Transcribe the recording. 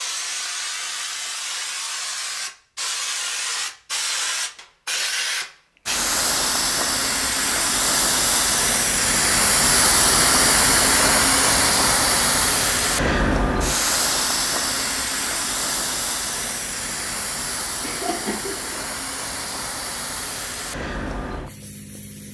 (no speech)